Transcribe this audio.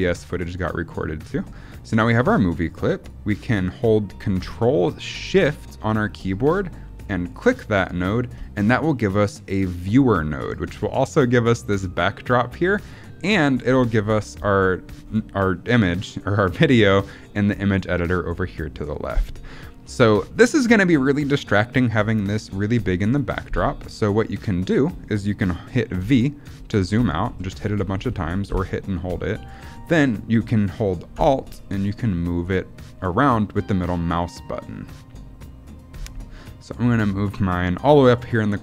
OBS footage got recorded to. So now we have our movie clip. We can hold Control-Shift on our keyboard and click that node, and that will give us a viewer node, which will also give us this backdrop here, and it'll give us our image or our video in the image editor over here to the left. So this is going to be really distracting having this really big in the backdrop. So what you can do is you can hit V to zoom out, just hit it a bunch of times, or hit and hold it. Then you can hold Alt and you can move it around with the middle mouse button. So I'm going to move mine all the way up here in the